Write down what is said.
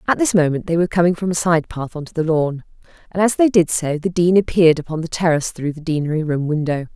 At this moment they were coming from a side path onto the lawn, and as they did so the Dean appeared upon the terrace through the deanery room window.